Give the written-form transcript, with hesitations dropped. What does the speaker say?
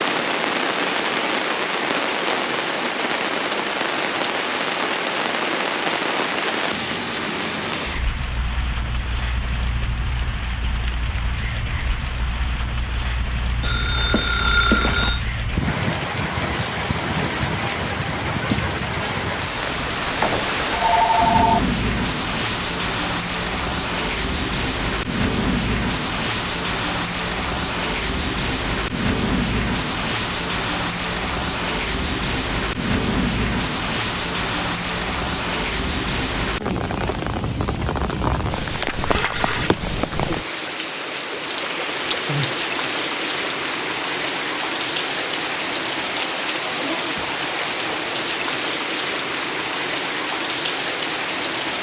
(no speech)